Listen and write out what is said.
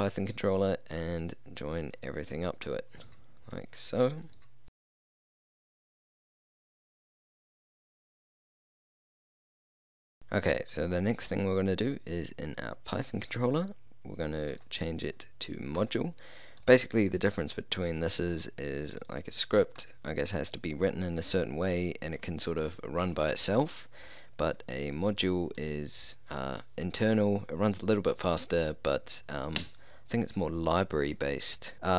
Python controller and join everything up to it, like so. Okay, so the next thing we're going to do is in our Python controller, we're going to change it to module. Basically the difference between this is like a script, I guess, has to be written in a certain way and it can sort of run by itself, but a module is internal. It runs a little bit faster, but I think it's more library based.